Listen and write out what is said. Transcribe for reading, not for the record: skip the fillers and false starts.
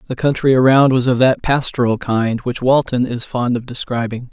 The country around was of that pastoral kind which Walton is fond of describing.